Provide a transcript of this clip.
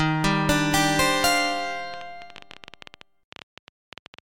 (no speech)